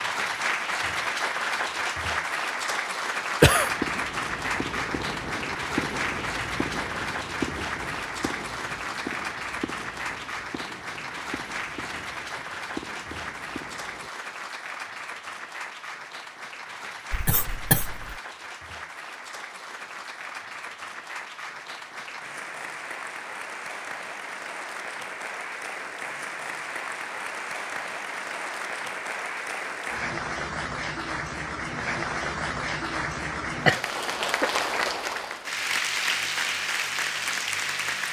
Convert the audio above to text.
(no speech)